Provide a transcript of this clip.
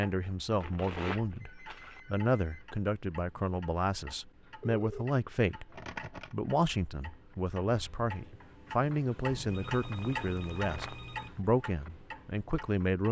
commander himself mortally wounded. Another, conducted by Colonel Bellasis, met with a like fate. But Washington, with a less party, finding a place in the curtain weaker than the rest, broke in and quickly made room